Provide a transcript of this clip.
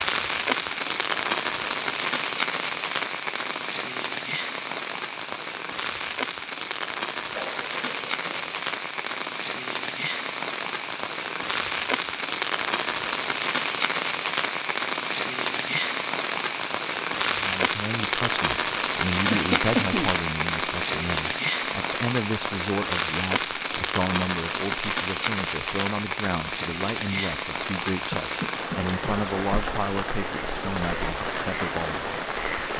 End of this resort of rats, I saw a number of old pieces of furniture thrown on the ground to the right and left of two great chests, and in front of a large pile of papers sewn up into separate volumes.